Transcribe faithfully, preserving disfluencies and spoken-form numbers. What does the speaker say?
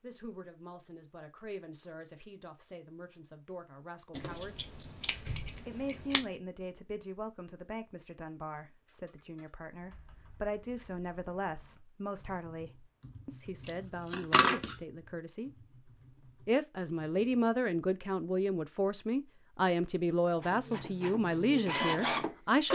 This Hubert of Malsen is but a craven, sir, as if he doth say the merchants of Dort are rascal cowards. It may seem late in the day to bid you welcome to the bank, Mister Dunbar, said the junior partner, but I do so nevertheless, most heartily, he said, bowing low with stately courtesy. If, as my lady mother and good Count William would force me, I am to be loyal vassal to you, my lieges here, I shall